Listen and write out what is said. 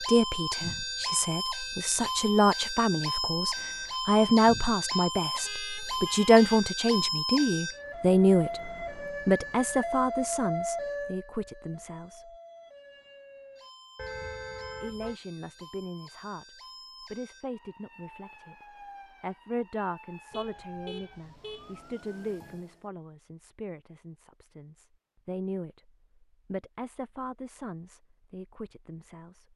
"Dear Peter," she said, "with such a large family, of course, I have now passed my best. But you don't want to change me, do you?" They knew it. But as their father's sons, they acquitted themselves. Elation must have been in his heart, but his face did not reflect it. As for a dark and solitary enigma, he stood aloof from his followers in spirit as in substance. They knew it. But as their father's sons, they acquitted themselves.